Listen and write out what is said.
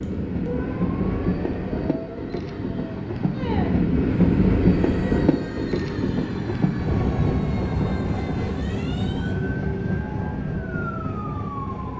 (no speech)